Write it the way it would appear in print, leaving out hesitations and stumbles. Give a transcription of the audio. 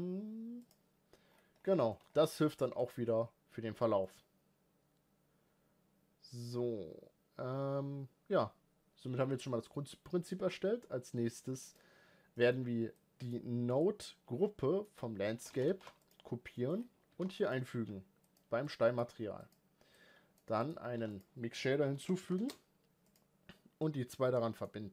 Genau, das hilft dann auch wieder für den Verlauf. So, ja, somit haben wir jetzt schon mal das Grundprinzip erstellt. Als nächstes werden wir die Node-Gruppe vom Landscape kopieren und hier einfügen beim Steinmaterial. Dann einen Mix-Shader hinzufügen und die zwei daran verbinden.